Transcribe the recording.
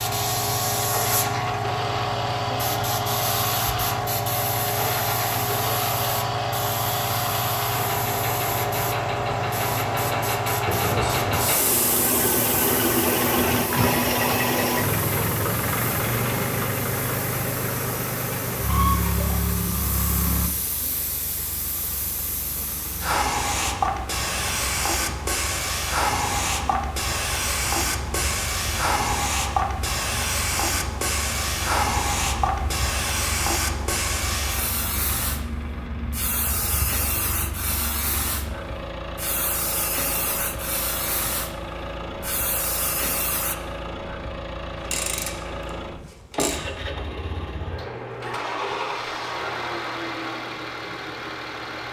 (no speech)